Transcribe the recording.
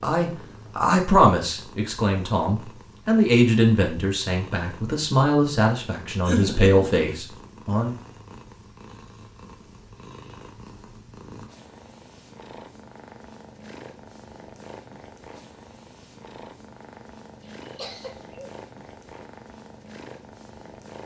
I promise," exclaimed Tom, and the aged inventor sank back with a smile of satisfaction on his pale face.